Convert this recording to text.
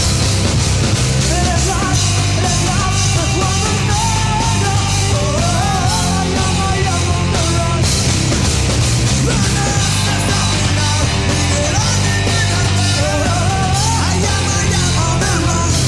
(no speech)